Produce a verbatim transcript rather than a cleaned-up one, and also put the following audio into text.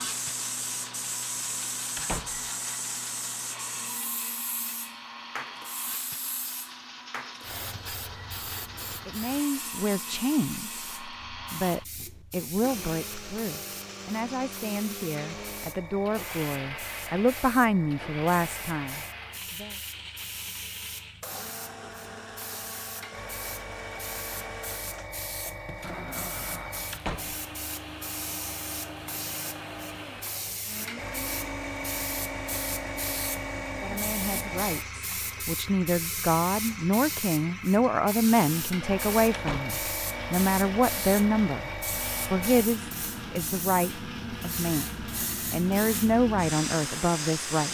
It may wear chains, but it will break through. And as I stand here at the door of glory, I look behind me for the last time. There. That a man has rights, which neither God, nor king, nor other men can take away from him, no matter what their number. For his is the right of man, and there is no right on earth above this right.